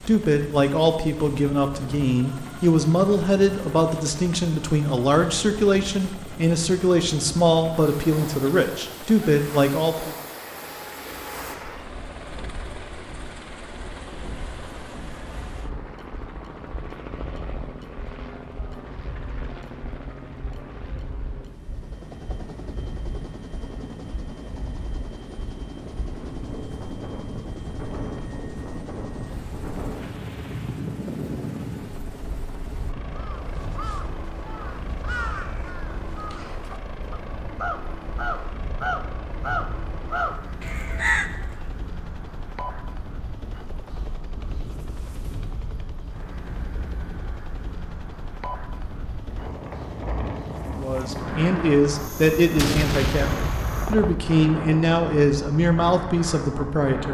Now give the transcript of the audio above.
Stupid, like all people given up to gain, he was muddle-headed about the distinction between a large circulation and a circulation small but appealing to the rich. Stupid, like all people. And is that it is anti-Catholic. It became and now is a mere mouthpiece of the proprietor.